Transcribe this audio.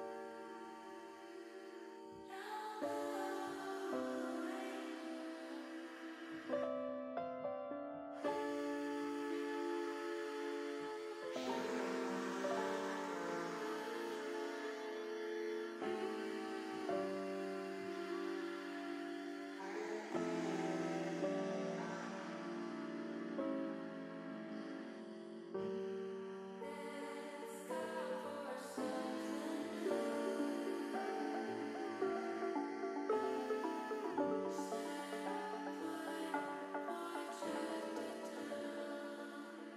(no speech)